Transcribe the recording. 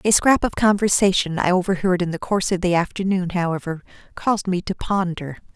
A scrap of conversation I overheard in the course of the afternoon, however, caused me to ponder.